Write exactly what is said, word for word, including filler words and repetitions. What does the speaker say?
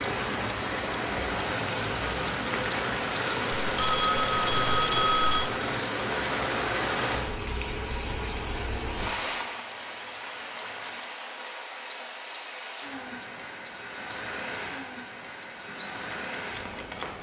(no speech)